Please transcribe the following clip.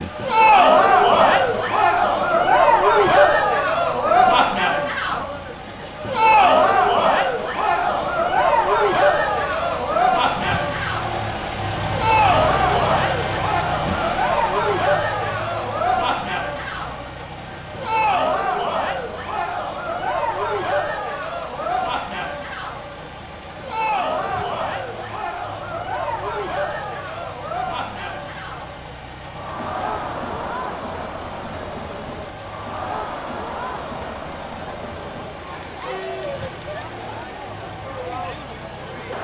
(no speech)